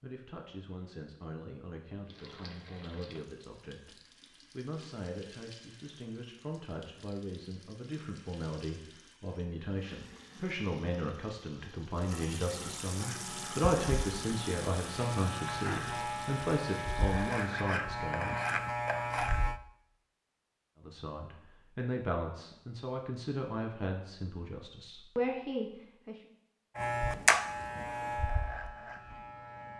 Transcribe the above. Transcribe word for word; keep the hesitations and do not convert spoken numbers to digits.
But if touch is one sense only on account of the plain formality of its object, we must say that taste is distinguished from touch by reason of a different formality of immutation. Professional men are accustomed to complain of injustice from them, but I take the censure I have sometimes received and place it on one side of the scale, the other side, and they balance, and so I consider I have had simple justice. Where he...